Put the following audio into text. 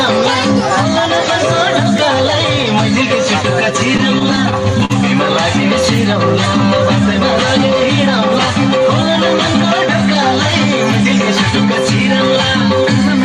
(no speech)